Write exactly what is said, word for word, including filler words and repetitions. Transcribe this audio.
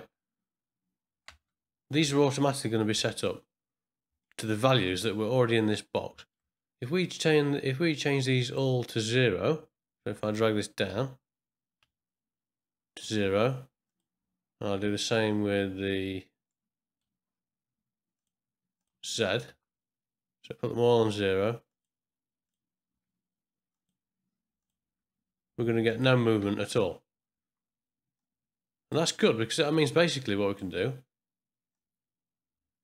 these are automatically going to be set up to the values that were already in this box. If we change, if we change these all to zero, so if I drag this down to zero, I'll do the same with the Z. So put them all on zero. We're going to get no movement at all. And that's good, because that means basically what we can do